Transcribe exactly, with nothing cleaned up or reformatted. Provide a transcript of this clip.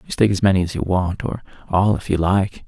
Just take as many as you want, or all if you like.